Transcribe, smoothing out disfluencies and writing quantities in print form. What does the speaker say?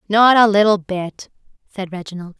"Not a little bit," said Reginald.